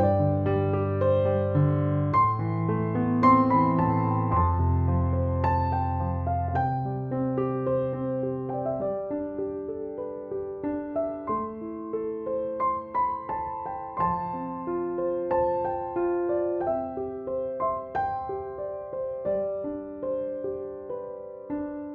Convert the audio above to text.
(no speech)